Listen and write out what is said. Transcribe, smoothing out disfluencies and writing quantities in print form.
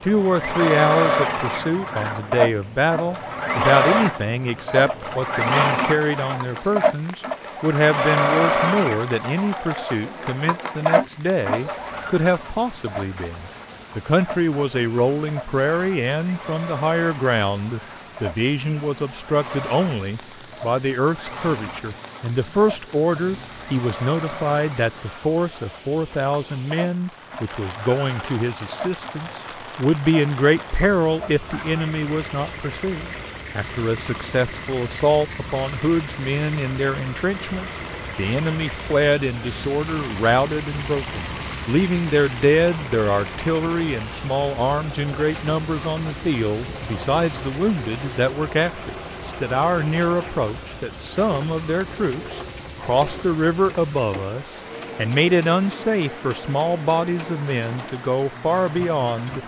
2 or 3 hours of pursuit on the day of battle, without anything except what the men carried on their persons, would have been worth more than any pursuit commenced the next day could have possibly been. The country was a rolling prairie, and from the higher ground the vision was obstructed only by the earth's curvature. In the first order he was notified that the force of 4,000 men, which was going to his assistance, would be in great peril if the enemy was not pursued. After a successful assault upon Hood's men in their intrenchments, the enemy fled in disorder, routed and broken, leaving their dead, their artillery and small arms in great numbers on the field, besides the wounded that were captured. At our near approach that some of their troops crossed the river above us, and made it unsafe for small bodies of men to go far beyond